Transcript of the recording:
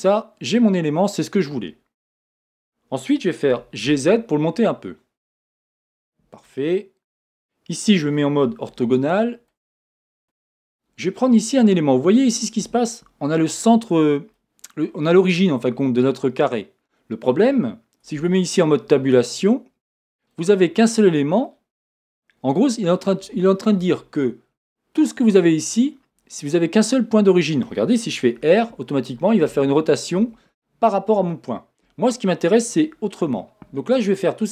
Ça, j'ai mon élément, c'est ce que je voulais. Ensuite, je vais faire GZ pour le monter un peu. Parfait. Ici, je le mets en mode orthogonal. Je vais prendre ici un élément. Vous voyez ici ce qui se passe? On a le centre, on a l'origine en fin de compte de notre carré. Le problème, si je le mets ici en mode tabulation, vous n'avez qu'un seul élément. En gros, il est en train de dire que tout ce que vous avez ici, si vous n'avez qu'un seul point d'origine, regardez, si je fais R, automatiquement, il va faire une rotation par rapport à mon point. Moi, ce qui m'intéresse, c'est autrement. Donc là, je vais faire tout